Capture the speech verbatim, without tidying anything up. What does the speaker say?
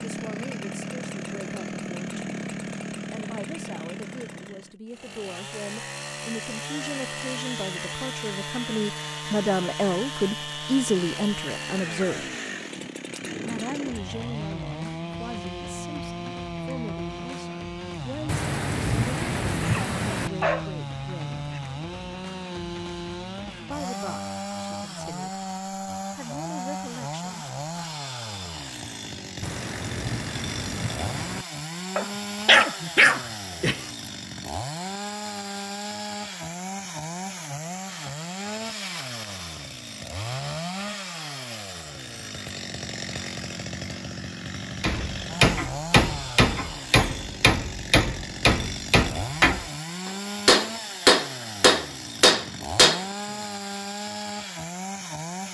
Miss Marmee would scarcely break up before tea, and by this hour the vehicle was to be at the door when, in the confusion occasioned by the departure of the company, Madame L. could easily enter it unobserved. Madame Eugène Simpson, formerly Wilson, was great, great, great. By the by, she considered, have you any recollection?